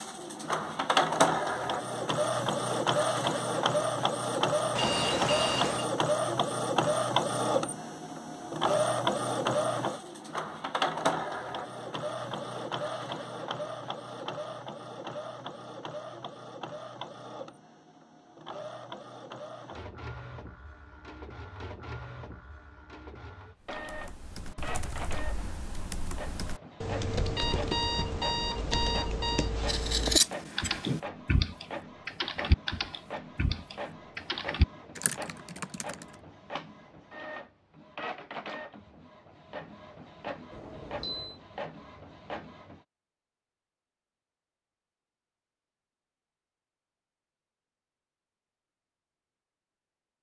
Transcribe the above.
(no speech)